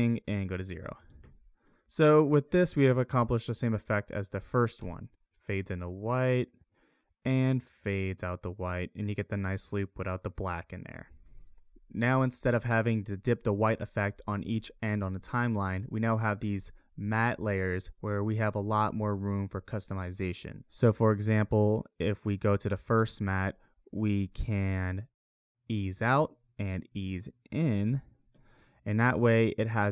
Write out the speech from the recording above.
and go to 0. So with this, we have accomplished the same effect as the first one. Fades into white and fades out the white, and you get the nice loop without the black in there. Now instead of having to dip the white effect on each end on the timeline, we now have these matte layers where we have a lot more room for customization. So for example, if we go to the first matte, we can ease out and ease in, and that way it has